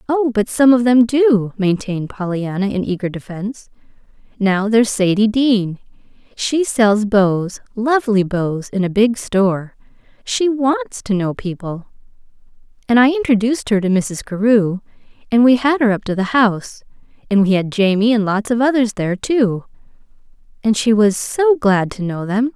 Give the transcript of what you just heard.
"Oh, but some of them do," maintained Pollyanna in eager defense. "Now there's Sadie Dean. She sells bows, lovely bows, in a big store. She wants to know people. And I introduced her to Mrs. Carew, and we had her up to the house, and we had Jamie and lots of others there, too. And she was so glad to know them.